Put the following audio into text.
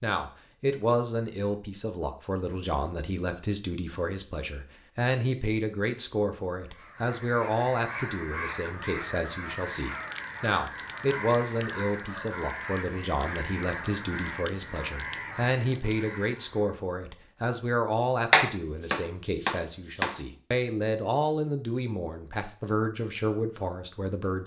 Now, it was an ill piece of luck for Little John that he left his duty for his pleasure, and he paid a great score for it, as we are all apt to do in the same case, as you shall see. Now, it was an ill piece of luck for Little John that he left his duty for his pleasure, and he paid a great score for it, as we are all apt to do in the same case, as you shall see. They led all in the dewy morn past the verge of Sherwood Forest, where the birds